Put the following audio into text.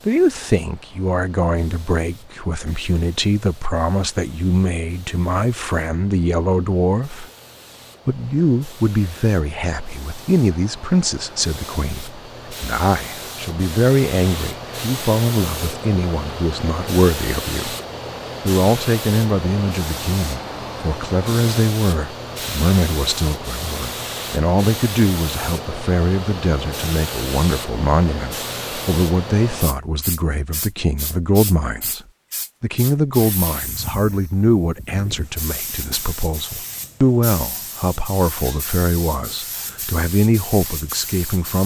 Do you think you are going to break with impunity the promise that you made to my friend the Yellow Dwarf? But you would be very happy with any of these princes, said the queen, and I shall be very angry if you fall in love with anyone who is not worthy of you. We were all taken in by the image of the king, for clever as they were, the mermaid was still cleverer, and all they could do was to help the fairy of the desert to make a wonderful monument over what they thought was the grave of the king of the gold mines. The king of the gold mines hardly knew what answer to make to this proposal. He knew well how powerful the fairy was to have any hope of escaping from